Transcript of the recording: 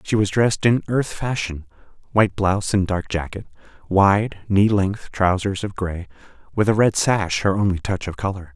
She was dressed in Earth fashion, white blouse and dark jacket, wide, knee-length trousers of gray, with a red sash her only touch of color.